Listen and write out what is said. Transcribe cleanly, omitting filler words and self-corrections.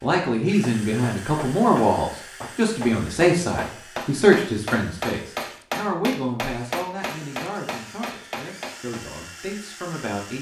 Likely he's in behind a couple more walls, just to be on the safe side. He searched his friend's face. How are we going past all that many guards and trumpets, Chris? Dog. Dates from about